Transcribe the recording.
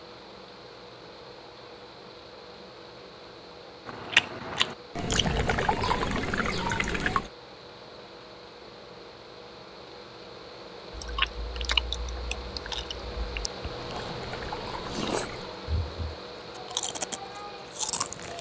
(no speech)